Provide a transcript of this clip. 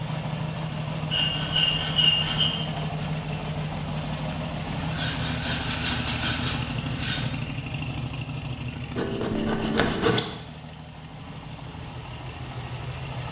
(no speech)